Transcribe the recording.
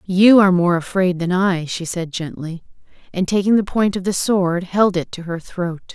"You are more afraid than I," she said gently, and taking the point of the sword, held it to her throat.